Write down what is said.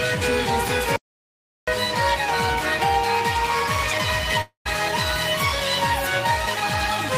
(no speech)